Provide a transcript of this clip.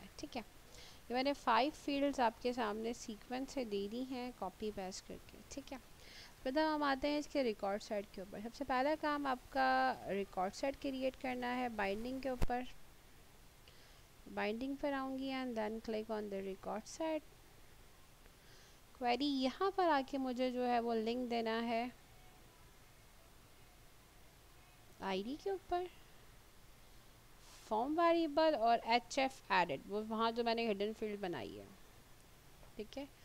है, ठीक है। ये मैंने 5 फील्ड्स आपके सामने सीक्वेंस से दे दी हैं कॉपी पेस्ट करके, ठीक है। फिर हम आते हैं इसके रिकॉर्ड सेट के ऊपर। सबसे पहला काम आपका रिकॉर्ड सेट क्रिएट करना है बाइंडिंग के ऊपर। बाइंडिंग पर आऊँगी and then click on the record set query. यहाँ पर आके मुझे जो है वो लिंक देना है आईडी के ऊपर, फॉर्म वेरिएबल और HF एडेड, वो वहाँ जो मैंने हिडन फील्ड बनाई है, ठीक है।